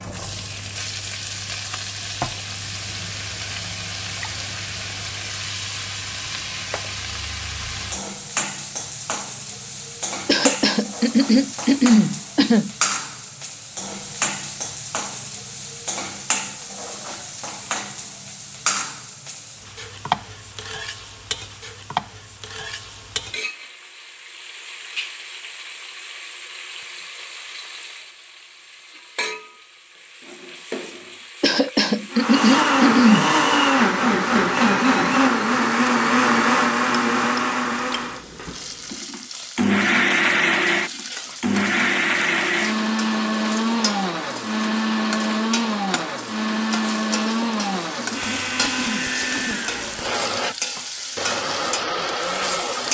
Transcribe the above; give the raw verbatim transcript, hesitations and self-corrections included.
(no speech)